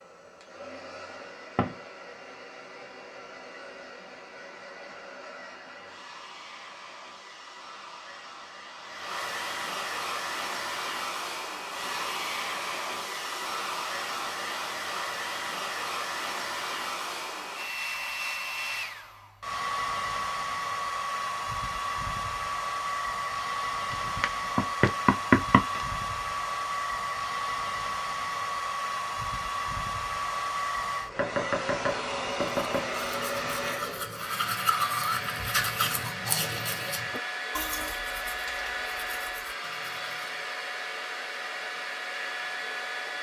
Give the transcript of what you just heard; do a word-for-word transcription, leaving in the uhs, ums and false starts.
(no speech)